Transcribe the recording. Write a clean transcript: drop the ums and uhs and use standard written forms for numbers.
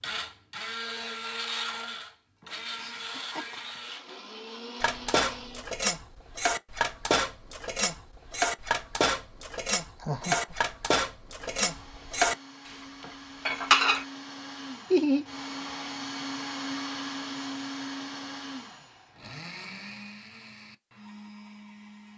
(no speech)